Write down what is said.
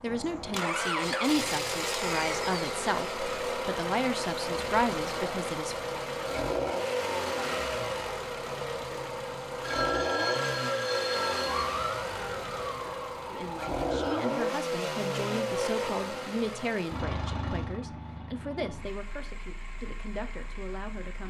There is no tendency in any substance to rise of itself, but the lighter substance rises because it is in life. She and her husband had joined the so-called Unitarian branch of Quakers, and for this they were persecuted to the conductor to allow her to come